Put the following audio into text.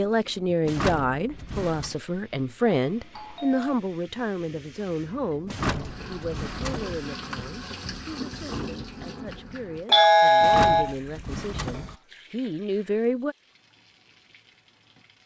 Electioneering guide, philosopher, and friend, in the humble retirement of his own home, he was a tailor in the town, whose assistance at such periods had long been in requisition, he knew very well.